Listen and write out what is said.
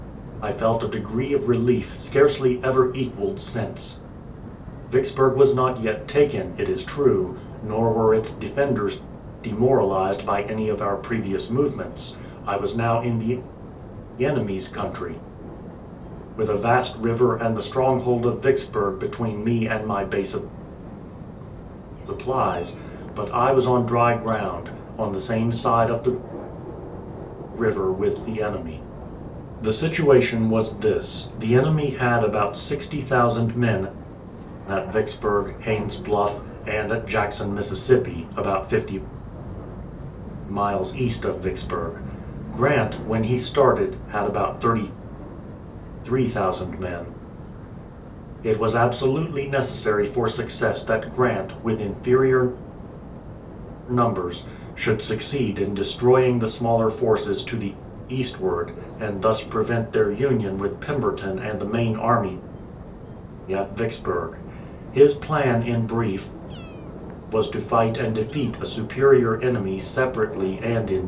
I felt a degree of relief scarcely ever equaled since. Vicksburg was not yet taken, it is true, nor were its defenders demoralized by any of our previous movements. I was now in the enemy's country, with a vast river and the stronghold of Vicksburg between me and my base of supplies, but I was on dry ground, on the same side of the river with the enemy. The situation was this: the enemy had about 60,000 men at Vicksburg, Haynes Bluff, and at Jackson, Mississippi, about 50 miles east of Vicksburg. Grant, when he started, had about 33,000 men. It was absolutely necessary for success that Grant, with inferior numbers, should succeed in destroying the smaller forces to the eastward, and thus prevent their union with Pemberton and the main army at Vicksburg. His plan, in brief, was to fight and defeat a superior enemy separately and in